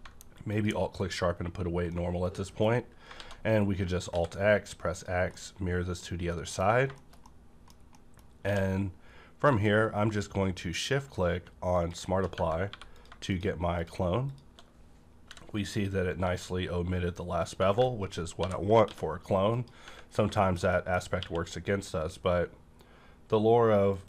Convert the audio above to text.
Maybe Alt-click Sharpen and put away at normal at this point. And we could just Alt-X, press X, mirror this to the other side. And from here, I'm just going to Shift-click on Smart Apply to get my clone. We see that it nicely omitted the last bevel, which is what I want for a clone. Sometimes that aspect works against us, but the lore of